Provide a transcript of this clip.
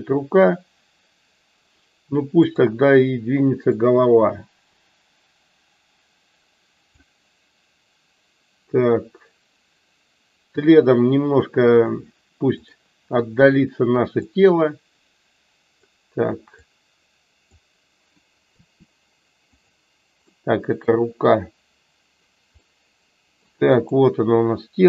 рука, ну пусть тогда и двинется голова. Так, следом немножко пусть отдалится наше тело. Так, это рука. Так, вот оно у нас тело.